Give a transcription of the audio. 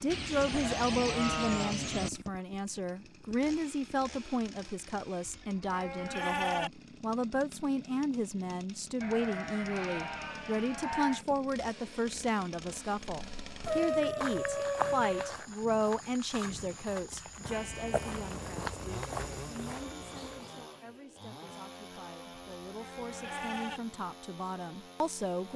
Dick drove his elbow into the man's chest for an answer, grinned as he felt the point of his cutlass, and dived into the hole, while the boatswain and his men stood waiting eagerly, ready to plunge forward at the first sound of a scuffle. Here they eat, fight, grow, and change their coats, just as the young crabs do. The men descend until every step is occupied, the little force extending from top to bottom. Also,